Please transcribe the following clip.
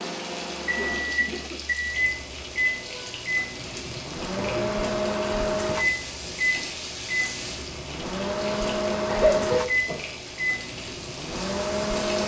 (no speech)